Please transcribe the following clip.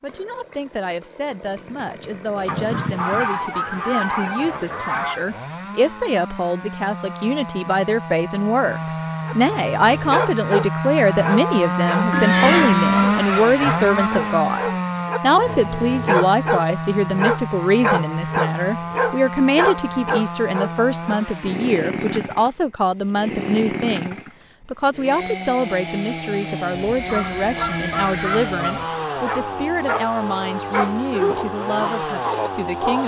But do not think that I have said thus much, as though I judge them worthy to be condemned who use this tonsure, if they uphold the Catholic unity by their faith and works. Nay, I confidently declare that many of them have been holy men and worthy servants of God. Now if it please you likewise to hear the mystical reason in this matter, we are commanded to keep Easter in the first month of the year, which is also called the month of new things, because we ought to celebrate the mysteries of our Lord's resurrection and our deliverance, with the spirit of our minds renewed to the love of hosts, to the King